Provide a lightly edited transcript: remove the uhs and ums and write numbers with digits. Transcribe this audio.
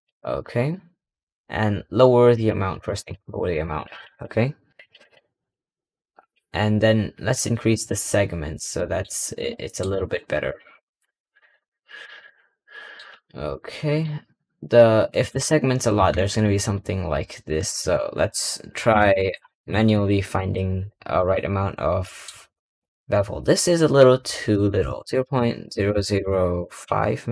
Okay, and lower the amount first thing. Lower the amount. Okay, and then let's increase the segments so that's it's a little bit better. Okay, if the segment's a lot, there's going to be something like this. So let's try manually finding a right amount of bevel. This is a little too little. 0.005